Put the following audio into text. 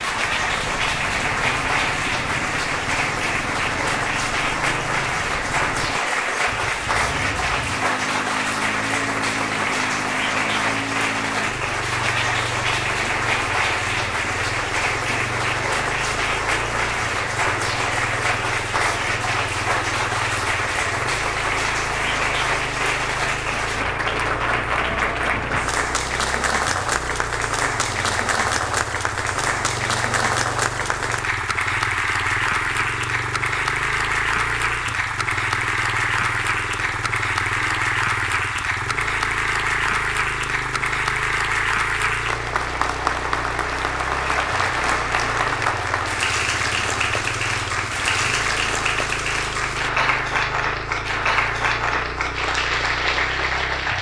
(no speech)